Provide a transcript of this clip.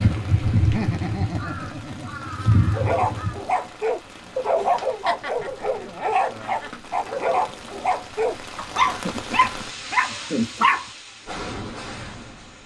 (no speech)